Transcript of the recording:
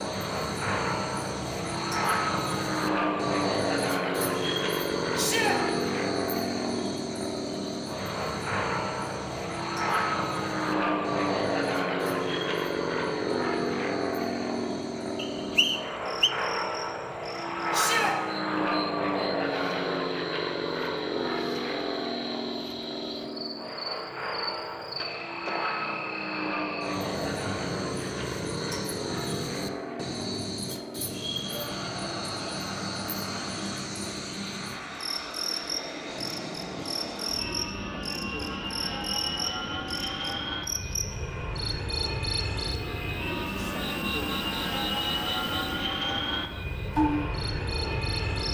(no speech)